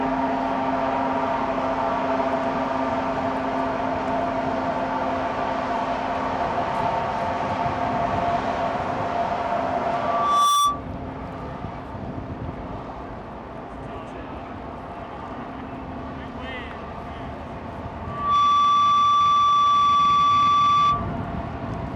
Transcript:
(no speech)